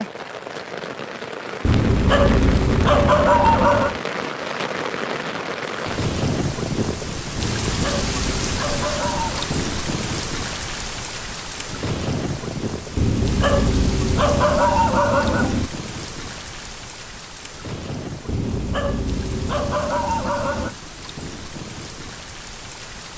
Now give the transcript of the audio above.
(no speech)